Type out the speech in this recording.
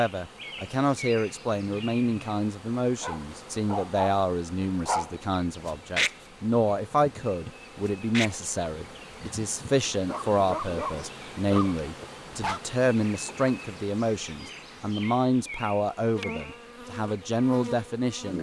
However, I cannot here explain the remaining kinds of emotions, seeing that they are as numerous as the kinds of object, nor, if I could, would it be necessary. It is sufficient for our purpose, namely, to determine the strength of the emotions and the mind's power over them, to have a general definition